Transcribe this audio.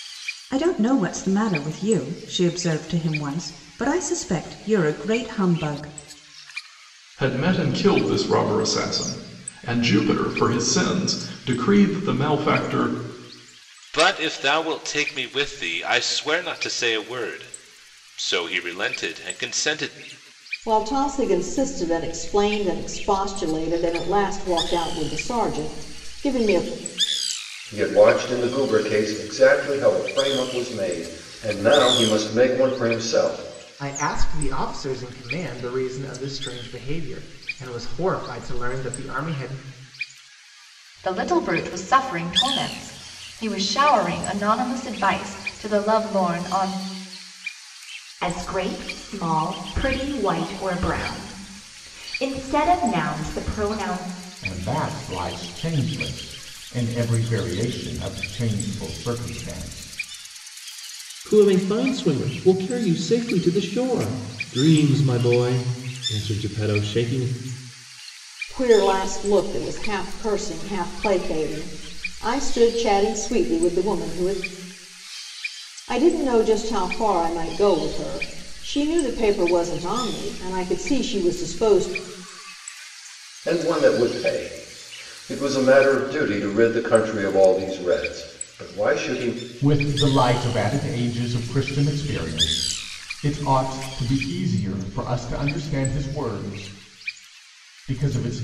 "I don't know what's the matter with you," she observed to him once, "but I suspect you're a great humbug." Had met and killed this robber assassin, and Jupiter, for his sins, decreed that the malefactor... "But if thou wilt take me with thee, I swear not to say a word." So he relented and consented me. While Taussig insisted and explained and expostulated and at last walked out with the sergeant, giving me a... He had watched in the Goober case exactly how a frame-up was made, and now he must make one for himself. I asked the officers in command the reason of this strange behavior, and was horrified to learn that the army had... The little brute was suffering torments. He was showering anonymous advice to the lovelorn on... As great, small, pretty, white, or brown. Instead of nouns, the pronoun... And that lies changeless in every variation of changeable circumstance. "Who of a fine swimmer will carry you safely to the shore?" "Dreams, my boy," answered Geppetto, shaking. Queer last look that was half cursing, half placating. I stood chatting sweetly with the woman who had... I didn't know just how far I might go with her. She knew the paper wasn't on me, and I could see she was disposed... And one that would pay. It was a matter of duty to rid the country of all these Reds. But why should he... With the light of added ages of Christian experience, it ought to be easier for us to understand his words because of its